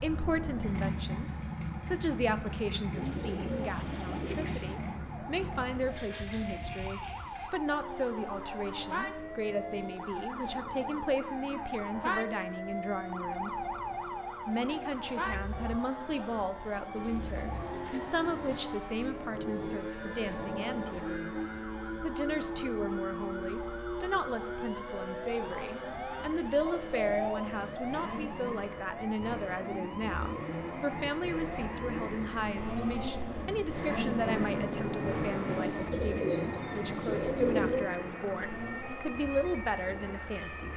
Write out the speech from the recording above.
Important inventions, such as the applications of steam, gas, and electricity, may find their places in history, but not so the alterations, great as they may be, which have taken place in the appearance of our dining and drawing rooms. Many country towns had a monthly ball throughout the winter, in some of which the same apartments served for dancing and tea-room. The dinners too were more homely, though not less plentiful and savory, and the bill of fare in one house would not be so like that in another as it is now, for family receipts were held in high estimation. Any description that I might attempt of the family life at Steventon, which closed soon after I was born, could be little better than a fancy